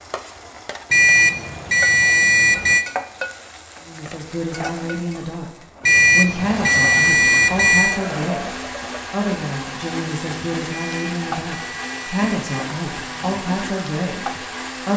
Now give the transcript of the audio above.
Is as good as Our Lady in the Dark. When cats are out, all cats are dead. Other than Jane is as good as My Lady in the Dark. Cats are out, all cats are dead.